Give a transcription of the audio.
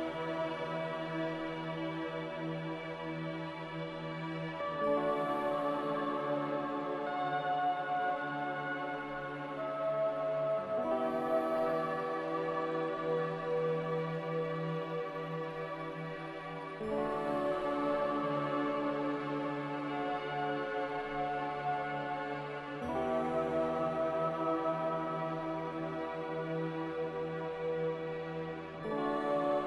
(no speech)